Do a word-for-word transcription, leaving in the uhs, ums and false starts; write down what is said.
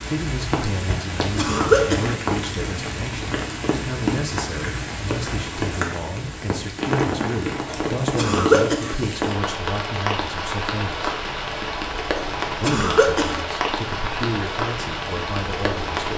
Fitting this container into many things in order to reach their destination is not necessary unless they should take a long and circuitous route across one of those lofty peaks for which the Rocky Mountains are so famous. One of those routines took a peculiar fancy whereby the order was